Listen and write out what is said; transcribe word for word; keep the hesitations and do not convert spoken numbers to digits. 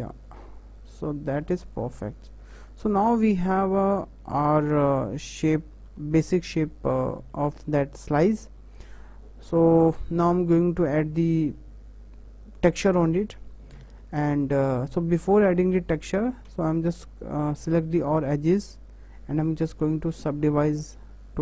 Yeah, so that is perfect. So now we have uh, our uh, shape, basic shape uh, of that slice. So now I'm going to add the texture on it, and uh, so before adding the texture, so I'm just uh, select the all edges and I'm just going to subdivide